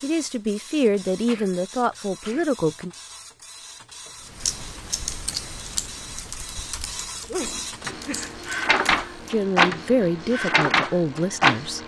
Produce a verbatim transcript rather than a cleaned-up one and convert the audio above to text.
It is to be feared that even the thoughtful political con generally very difficult to old listeners.